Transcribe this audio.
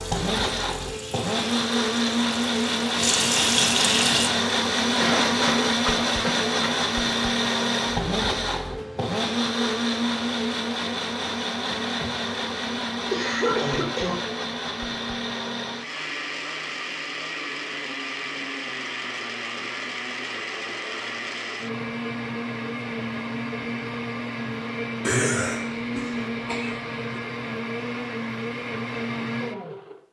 (no speech)